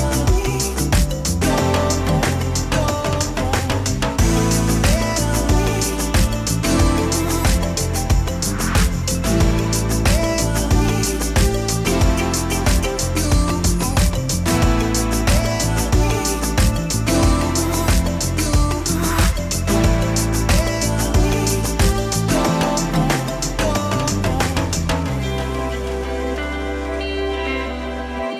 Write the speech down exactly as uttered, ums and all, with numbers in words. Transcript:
(no speech)